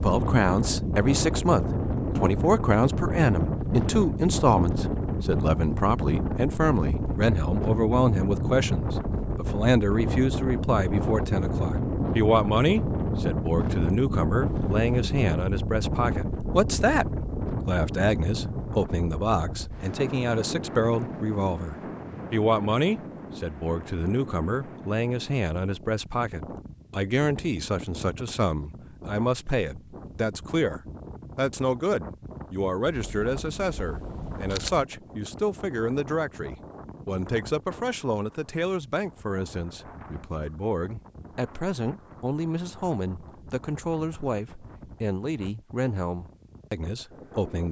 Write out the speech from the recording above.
12 crowns every 6 months, 24 crowns per annum, in 2 instalments," said Levin promptly and firmly. Rehnhjelm overwhelmed him with questions, but Falander refused to reply before 10 o'clock. "You want money?" said Borg to the newcomer, laying his hand on his breast pocket. "What's that?" laughed Agnes, opening the box and taking out a 6-barrelled revolver. "You want money?" said Borg to the newcomer, laying his hand on his breast pocket. "I guarantee such and such a sum. I must pay it. That's clear." "That's no good. You are registered as assessor, and as such you still figure in the directory. One takes up a fresh loan at the Tailors' Bank, for instance," replied Borg. "At present only Mrs. Homan, the controller's wife, and Lady Rehnhjelm." Agnes, opening